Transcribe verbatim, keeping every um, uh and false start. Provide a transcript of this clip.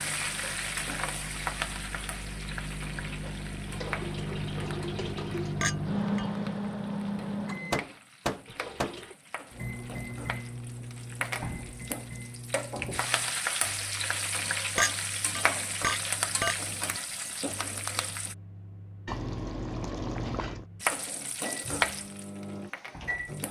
(no speech)